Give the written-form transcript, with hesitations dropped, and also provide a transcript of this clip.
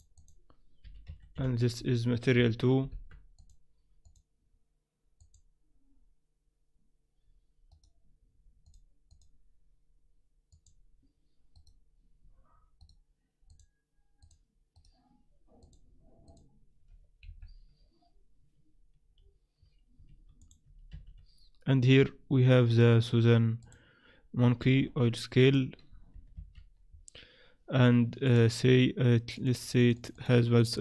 and this is material 2. And here we have the Susan monkey oil scale, and let's say it has